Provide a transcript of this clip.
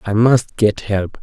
I must get help.